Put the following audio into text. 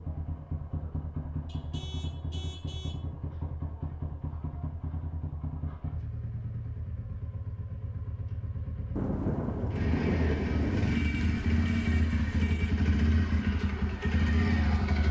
(no speech)